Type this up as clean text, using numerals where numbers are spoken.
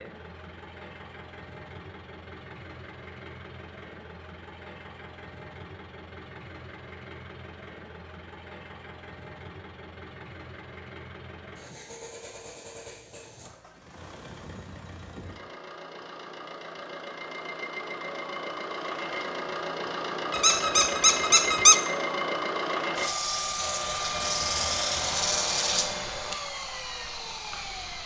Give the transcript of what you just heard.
(no speech)